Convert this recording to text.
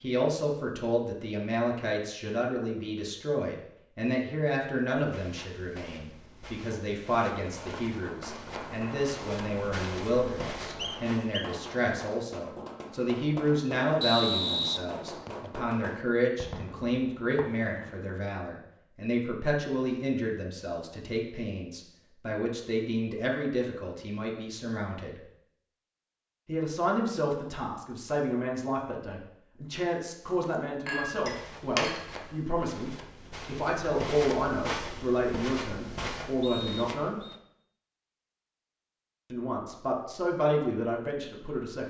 He also foretold that the Amalekites should utterly be destroyed, and that hereafter none of them should remain, because they fought against the Hebrews, and this when they were in the wilderness, and in their distress also. So the Hebrews now valued themselves upon their courage, and claimed great merit for their valor, and they perpetually injured themselves to take pains, by which they deemed every difficulty might be surmounted. He had assigned himself the task of saving a man's life that day, and chance caused that man to be myself. Well, you promise me, if I tell all I know, to relate in your turn all that I do not know? Once, but so vaguely that I venture to put it a second